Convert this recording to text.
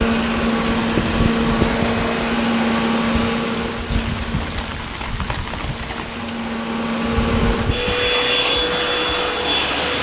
(no speech)